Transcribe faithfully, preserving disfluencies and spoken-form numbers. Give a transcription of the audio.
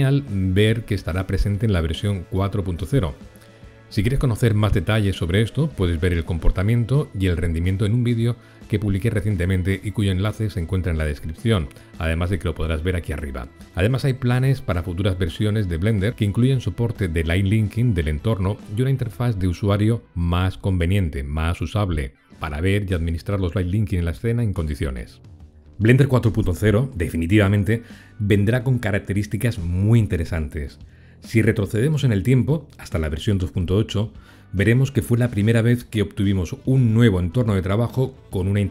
ver que estará presente en la versión cuatro punto cero. Si quieres conocer más detalles sobre esto, puedes ver el comportamiento y el rendimiento en un vídeo que publiqué recientemente y cuyo enlace se encuentra en la descripción, además de que lo podrás ver aquí arriba. Además hay planes para futuras versiones de Blender que incluyen soporte de line linking del entorno y una interfaz de usuario más conveniente, más usable, para ver y administrar los line linking en la escena en condiciones. Blender cuatro punto cero definitivamente vendrá con características muy interesantes. Si retrocedemos en el tiempo, hasta la versión dos punto ocho, veremos que fue la primera vez que obtuvimos un nuevo entorno de trabajo con una